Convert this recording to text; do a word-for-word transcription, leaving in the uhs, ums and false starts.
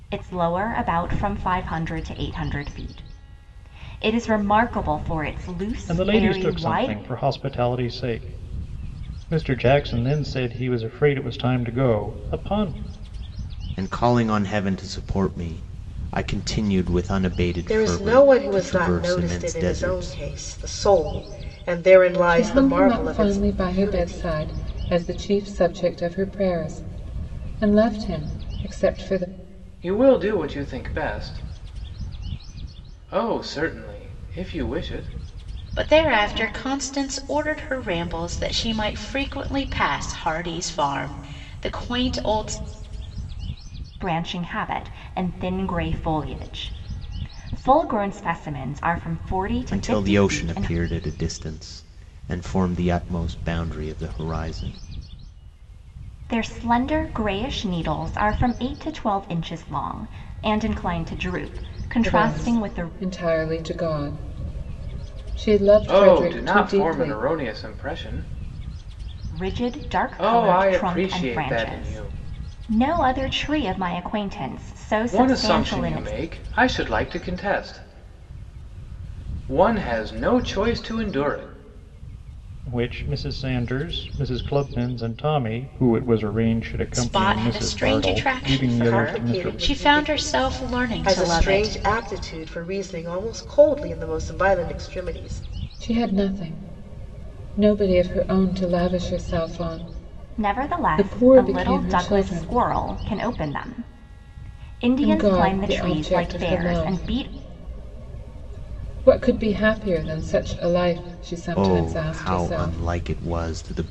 It's lower about from five hundred to eight hundred feet. It is remarkable for its loose, and the ladies airy, took something wide... for hospitality's sake. Mister Jackson then said he was afraid it was time to go, a pun. And calling on heaven to support me, I continued with unabated fervor. There is no one who has not noticed it in his own case, the soul, and therein lies the marvel of its fondly by her bedside as the chief subject of her prayers, and left him, except for the... You will do what you think best. Oh, certainly, if you wish it. But thereafter Constance ordered her rambles that she might frequently pass Hardy's farm, the quaint old branching habit and thin gray foliage. Full-grown specimens are from forty to until the ocean appeared at a distance and formed the utmost boundary of the horizon. Their slender grayish needles are from eight to twelve inches long and inclined to droop, contrasting with the entirely to God. She had loved oh, Frederick do not too form deeply. An erroneous impression. Rigid, dark-colored oh, I trunk appreciate and branches. That in you. No other tree of my acquaintance so substantial One assumption in you its... make, I should like to contest. One has no choice to endure it. Which Missus Sanders, Missus Clubpins, and Tommy, who it was arranged should accompany Spot Missus had a strange Bartle, attraction for her. She found herself learning to love it. Has a strange aptitude for reasoning almost coldly in the most violent extremities. She had nothing. Nobody of her own to lavish herself on. Nevertheless, the, the little Douglas children. Squirrel can open them. Indians God, climb the, the trees like bears and beat... What could be happier than such a life, she sometimes oh, asked herself. Oh, how unlike it was to the